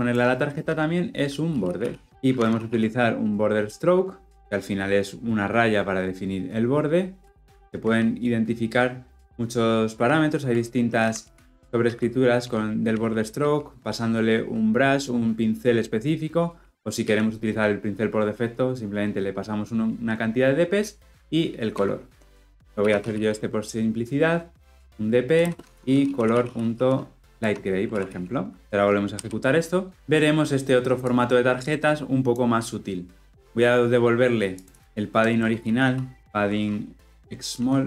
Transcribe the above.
ponerle a la tarjeta también es un border. Y podemos utilizar un border stroke, que al final es una raya para definir el borde. Se pueden identificar muchos parámetros, hay distintas sobreescrituras del border stroke, pasándole un brush, un pincel específico, o si queremos utilizar el pincel por defecto, simplemente le pasamos una cantidad de DPs y el color. Lo voy a hacer yo por simplicidad, un DP y color.light gray, por ejemplo. Ahora volvemos a ejecutar esto. Veremos este otro formato de tarjetas un poco más sutil. Voy a devolverle el padding original, padding small,